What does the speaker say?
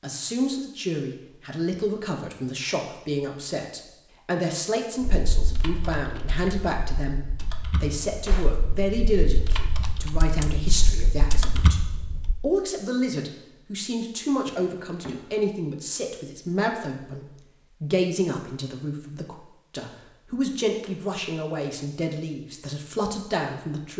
As soon as the jury had a little recovered from the shock of being upset, and their slates and pencils had been found and handed back to them, they set to work very diligently to write out a history of the accident. All except the lizard, who seemed too much overcome to do anything but sit with its mouth open, gazing up into the roof of the quilter, who was gently brushing away some dead leaves that had fluttered down from the tree.